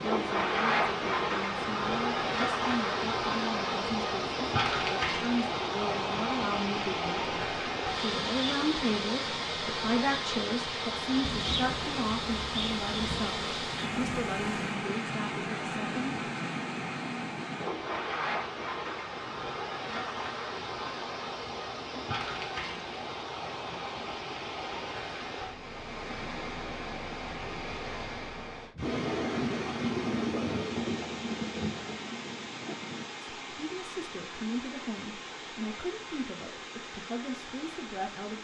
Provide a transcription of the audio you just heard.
Round tables, the high-back chairs that seemed to shut them off and play by themselves. Mr. Luddington breathed after a second. Even a sister turned into the home, and I couldn't think about it. It's to hug and squeeze the breath out of